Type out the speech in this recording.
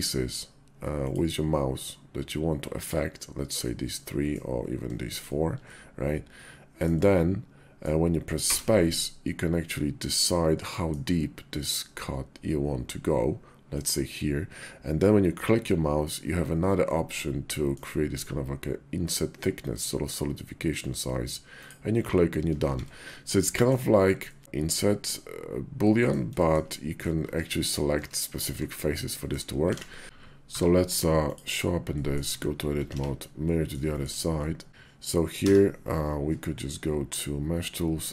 pieces with your mouse that you want to affect, let's say these 3 or even these 4, right? And then when you press space, you can actually decide how deep this cut you want to go, let's say here. And then when you click your mouse, you have another option to create this kind of like an inset thickness, sort of solidification size, and you click and you're done. So it's kind of like inset boolean, but you can actually select specific faces for this to work. So let's sharpen this, go to edit mode, mirror to the other side. So here we could just go to mesh tools